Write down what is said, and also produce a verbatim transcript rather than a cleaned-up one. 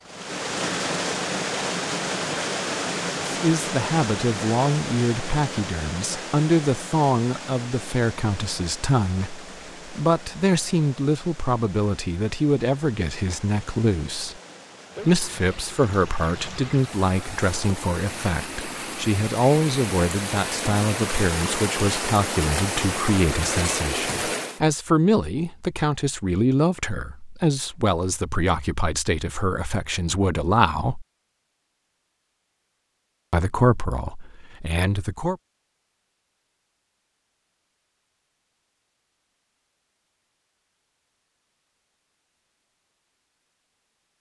is the habit of long-eared pachyderms under the thong of the fair countess's tongue, but there seemed little probability that he would ever get his neck loose. Miss Phipps, for her part, didn't like dressing for effect. She had always avoided that style of appearance which was calculated to create a sensation. As for Milly, the Countess really loved her, as well as the preoccupied state of her affections would allow, by the corporal, and the corp